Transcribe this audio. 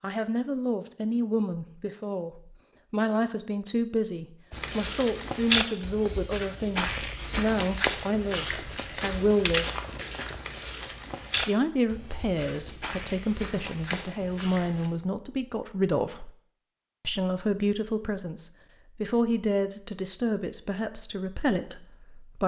I have never loved any woman before. My life has been too busy, my thoughts too much absorbed with other things. Now I live, and will live." The idea of pears had taken possession of Mr. Hale's mind and was not to be got rid of. The question of her beautiful presence, before he dared to disturb it, perhaps to repel it, by